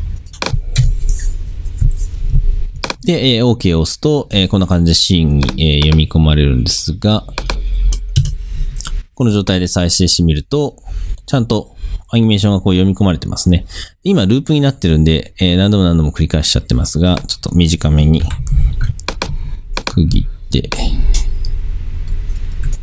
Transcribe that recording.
で、OK を押すと、こんな感じでシーンに、読み込まれるんですが、この状態で再生してみると、ちゃんとアニメーションがこう読み込まれてますね。今、ループになってるんで、何度も繰り返しちゃってますが、ちょっと短めに区切って、